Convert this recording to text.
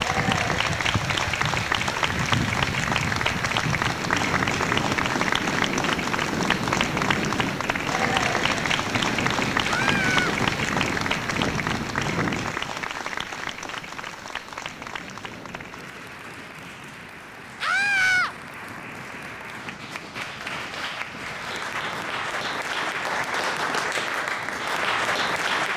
(no speech)